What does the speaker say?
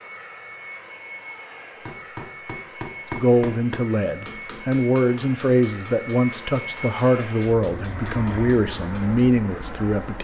Gold into lead, and words and phrases that once touched the heart of the world have become wearisome and meaningless through repetition.